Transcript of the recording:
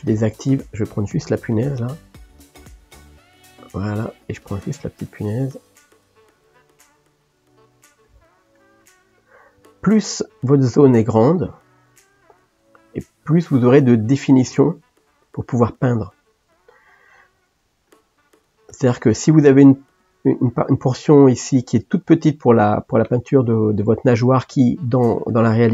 Je désactive, je vais prendre juste la punaise là. Voilà, et je prends juste la petite punaise. Plus votre zone est grande, et plus vous aurez de définition pour pouvoir peindre. C'est-à-dire que si vous avez une portion ici qui est toute petite pour la peinture de votre nageoire qui, dans la réalité,